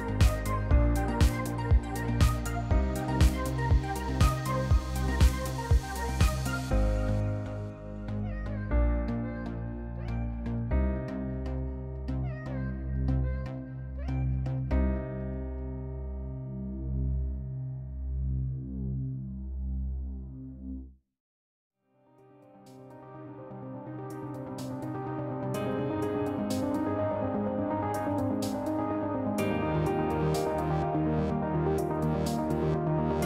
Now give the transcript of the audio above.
(no speech)